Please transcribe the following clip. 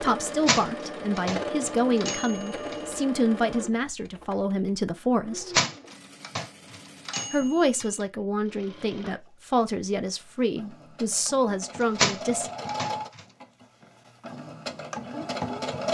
Top still barked, and by his going and coming, seemed to invite his master to follow him into the forest. Her voice was like a wandering thing that falters yet is free, whose soul has drunk in a